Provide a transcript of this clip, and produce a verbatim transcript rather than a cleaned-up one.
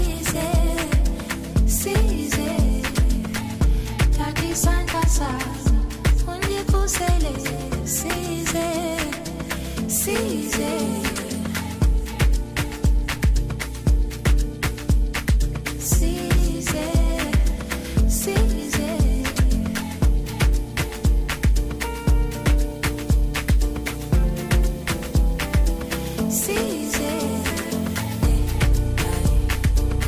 (no speech)